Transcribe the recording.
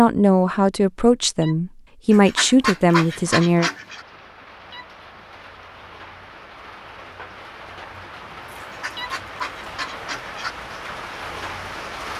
not know how to approach them. He might shoot at them with his arrow.